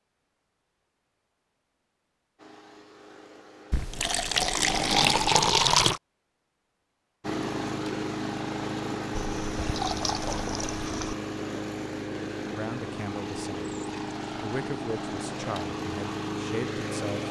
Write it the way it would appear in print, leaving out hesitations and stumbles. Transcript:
Around the candle the same, the wick of which was charred and had shaped itself